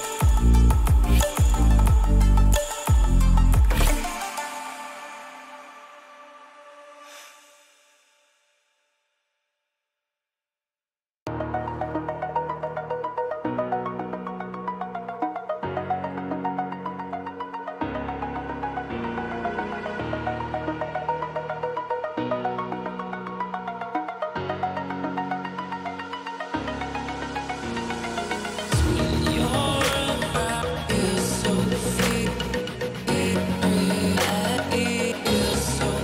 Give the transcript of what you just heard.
(no speech)